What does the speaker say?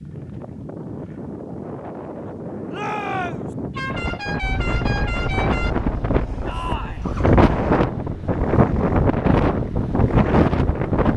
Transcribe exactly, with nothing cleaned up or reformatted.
(no speech)